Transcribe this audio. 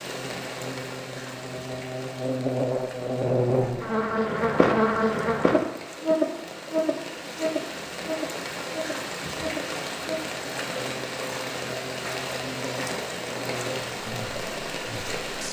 (no speech)